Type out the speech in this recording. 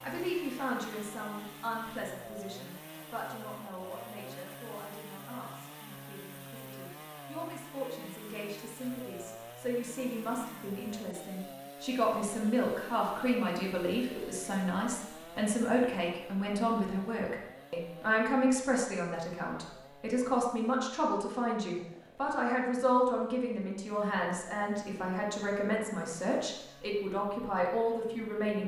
I believe you found you in some unpleasant position, but do not know what nature, for I did not ask. Your misfortunes engaged her sympathies, so you see you must have been interesting. She got me some milk, half cream I do believe, it was so nice, and some oatcake, and went on with her work. I am come expressly on that account. It has cost me much trouble to find you, but I had resolved on giving them into your hands, and if I had to recommence my search, it would occupy all the few remaining